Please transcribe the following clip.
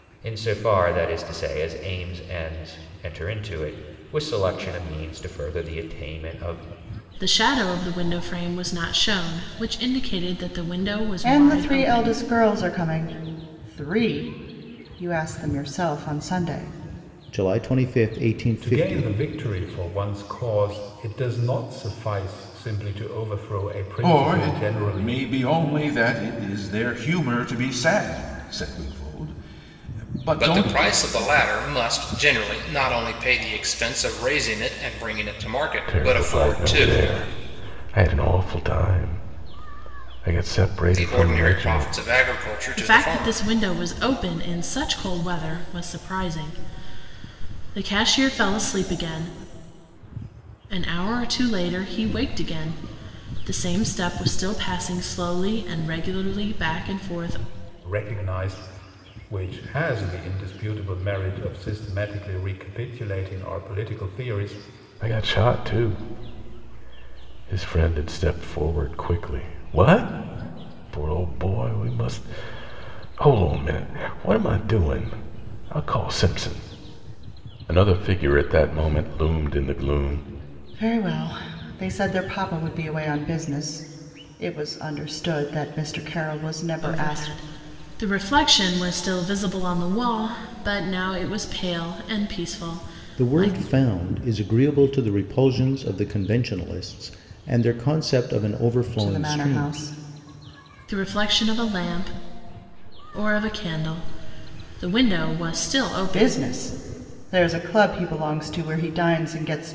insofar, that is to say, as aims ends enter into it, with selection of means to further the attainment of. The shadow of the window frame was not shown, which indicated that the window was wide open. And the 3 eldest girls are coming. 3? You asked them yourself on Sunday. July 25th, 1850. To gain the victory for one's cause, it does not suffice simply to overthrow a principle generally. Or it may be only that it is their humor to be sad, said Wingfold. But the price of the latter must generally not only pay the expense of raising it and bringing it to market, but afford too. I had an awful time. I got separated from the ordinary profits of agriculture to the fact that this window was open in such cold weather was surprising. The cashier fell asleep again. An hour or 2 later, he waked again. The same step was still passing slowly and regularly back and forth. Recognized, which has the indisputable merit of systematically recapitulating our political theories. I got shot too. His friend had stepped forward quickly. What? Poor old boy, we must... Hold on a minute. What am I doing? I'll call Simpson. Another figure at that moment loomed in the gloom. Very well. They said their papa would be away on business. It was understood that Mr. Carroll was never asked. The reflection was still visible on the wall, but now it was pale and peaceful. The word found is agreeable to the repulsions of the conventionalists and their concept of an overflowing stream. To the manor house. The reflection of a lamp or of a candle. The window was still open. Business. There's a club he belongs to where he dines and gets